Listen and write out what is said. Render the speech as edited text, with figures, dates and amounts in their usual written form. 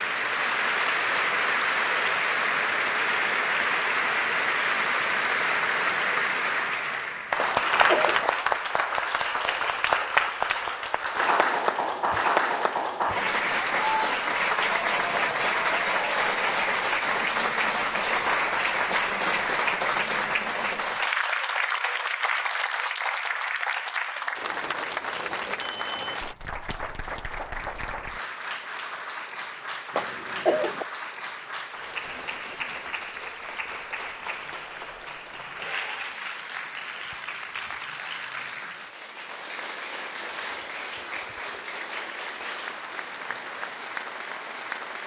(no speech)